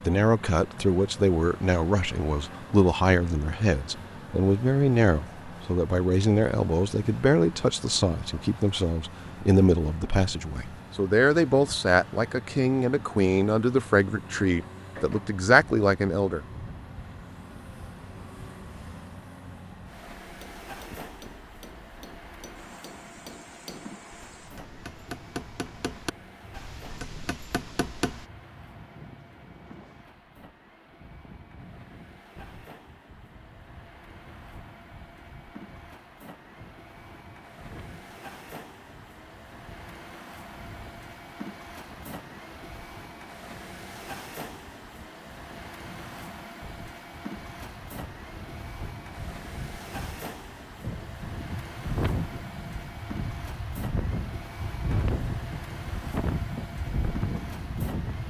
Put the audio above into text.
The narrow cut through which they were now rushing was little higher than their heads, and was very narrow, so that by raising their elbows they could barely touch the sides and keep themselves in the middle of the passageway. So there they both sat like a king and a queen under the fragrant tree that looked exactly like an elder.